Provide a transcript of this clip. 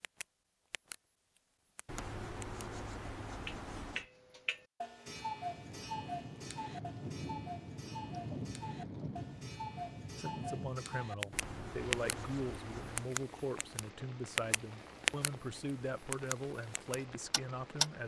Sentence upon a criminal. They were like ghouls with a mobile corpse and a tomb beside them. Women pursued that poor devil and flayed the skin off him as